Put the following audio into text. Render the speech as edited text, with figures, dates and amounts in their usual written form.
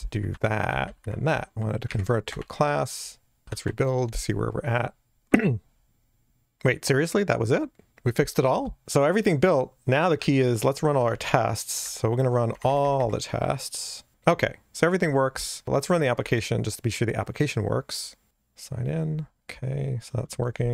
to do that and that. I wanted to convert to a class. Let's rebuild, see where we're at. Wait, seriously? That was it? We fixed it all? So everything built. Now the key is let's run all our tests. So we're going to run all the tests. Okay, so everything works. Let's run the application just to be sure the application works. Sign in. Okay, so that's working.